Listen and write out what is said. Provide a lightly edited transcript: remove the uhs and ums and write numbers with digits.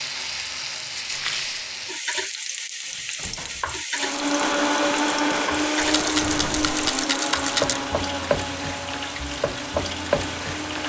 (no speech)